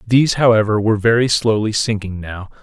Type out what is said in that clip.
These, however, were very slowly sinking now,